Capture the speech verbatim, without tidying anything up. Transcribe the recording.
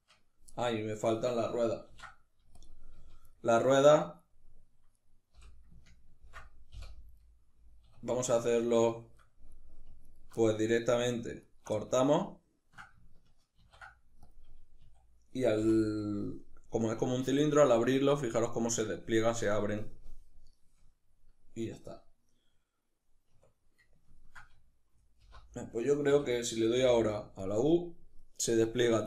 Ah, y me faltan las ruedas. La rueda. Vamos a hacerlo pues directamente. Cortamos. Y al... como es como un cilindro, al abrirlo, fijaros cómo se despliega, se abren. Y ya está. Pues yo creo que si le doy ahora a la U, se despliega